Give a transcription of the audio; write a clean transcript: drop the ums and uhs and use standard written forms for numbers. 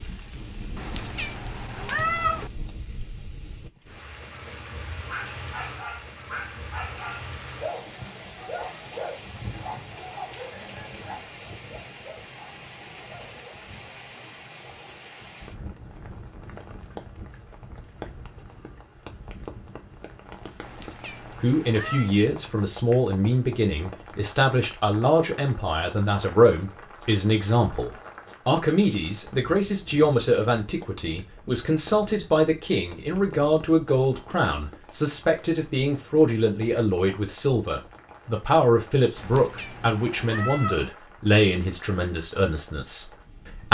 who in a few years from a small and mean beginning established a larger empire than that of Rome, is an example. Archimedes, the greatest geometer of antiquity, was consulted by the king in regard to a gold crown suspected of being fraudulently alloyed with silver. The power of Philip's brook, at which men wondered, lay in his tremendous earnestness.